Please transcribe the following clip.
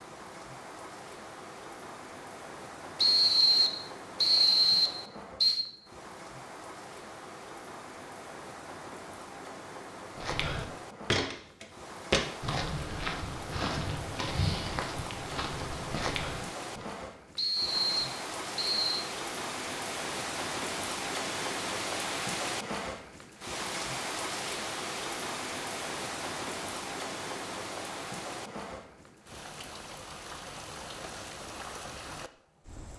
(no speech)